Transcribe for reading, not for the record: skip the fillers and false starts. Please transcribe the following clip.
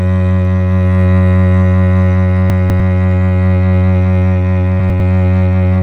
(no speech)